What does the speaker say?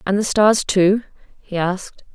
And the stars too? He asked.